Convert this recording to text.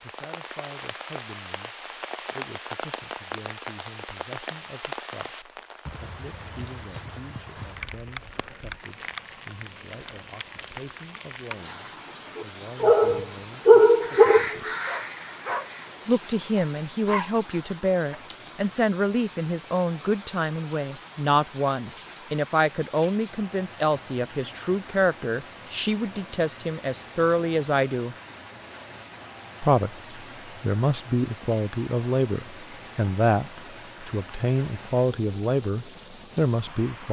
To satisfy the husbandman, it was sufficient to guarantee him possession of his crop, admit even that he should have been affected in his right of occupation of land, as long as he remained its cultivator. Look to him, and he will help you to bear it, and send relief in his own good time and way. Not one. And if I could only convince Elsie of his true character, she would detest him as thoroughly as I do. Products. There must be equality of labor, and that, to obtain equality of labor, there must be equality